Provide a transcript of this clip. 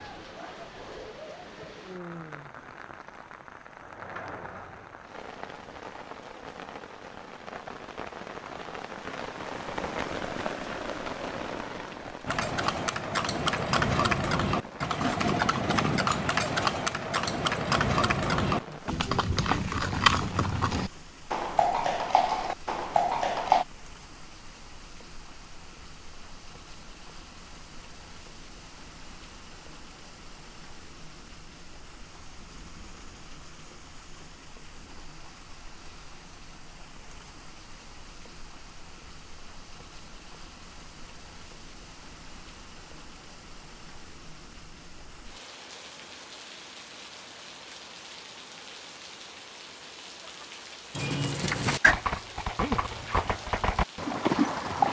(no speech)